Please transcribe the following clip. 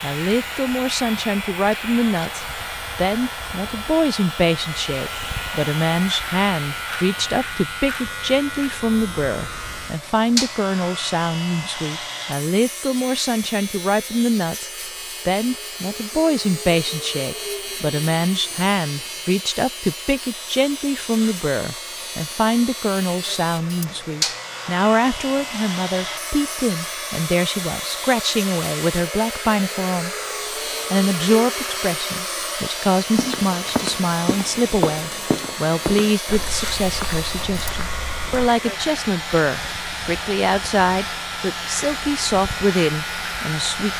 A little more sunshine to ripen the nut. Then not a boy's impatient shake, but a man's hand reached up to pick it gently from the burr and find the kernel sound and sweet. A little more sunshine to ripen the nut. Then not a boy's impatient shake, but a man's hand reached up to pick it gently from the burr and find the kernel sound and sweet. An hour afterward, her mother peeped in, and there she was, scratching away with her black pinafore on, and an absorbed expression which caused Mrs. March to smile and slip away, well pleased with the success of her suggestion. They were like a chestnut burr, prickly outside, but silky soft within, and a sweet